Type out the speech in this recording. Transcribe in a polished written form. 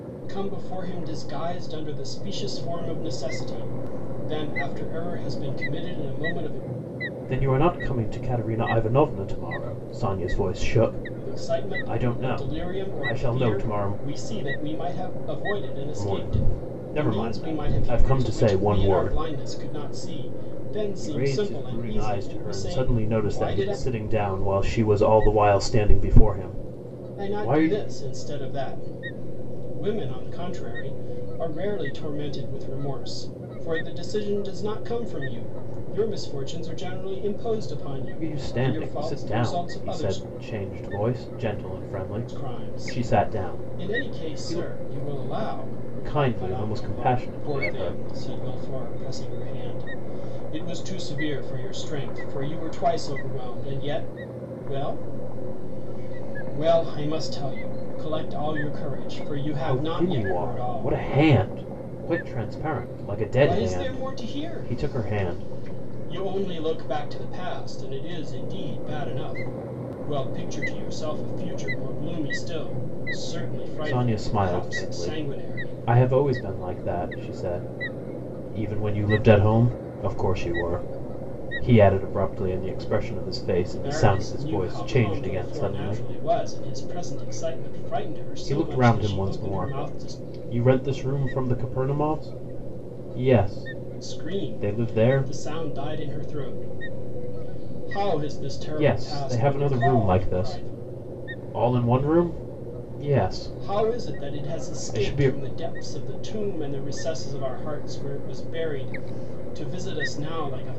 come before him disguised under the specious form of necessity. Then, after error has been committed in a moment of... Then you are not coming to Katerina Ivanovna tomorrow? Sonia's voice shook. Excitement, I don't know. Delirium, or I shall know tomorrow. We see that we might have avoided and escaped. Never mind. I've come to say one word. Could not see. Then he raised his brooding eyes to her and suddenly noticed that he was sitting down while she was all the while standing before him. Why not do this instead of that? Women, on the contrary, are rarely tormented with remorse, for the decision does not come from you. Your misfortunes are generally imposed upon you. Why are you standing? Sit down, he said in a changed voice, gentle and friendly. She sat down. In any case, sir, you will allow... Kindly, almost compassionately at her. Said Villefort, pressing her hand. It was too severe for your strength, for you were twice overwhelmed, and yet... Well? Well, I must tell you. Collect all your courage, for you have not yet heard all. What a hand! Quite transparent, like a dead hand. Is there more to hear? He took her hand. You only look back to the past, and it is indeed bad enough. Well, picture to yourself a future more gloomy still. Certainly frightening. Sonia smiled sanguinary. I have always been like that, she said. Even when you lived at home? Of course you were. He added abruptly, and the expression of his face and the sound of his voice changed again suddenly. His present excitement frightened her. He looked round him once more. You rent this room from the Kapernamovs? Yes. Screamed. They live there? The sound died in her throat. How has this terrible past they have another room like this. All in one room? Yes. How is it that it has escaped from the depths of the tomb and the recesses of our hearts where it was buried, to visit us now like a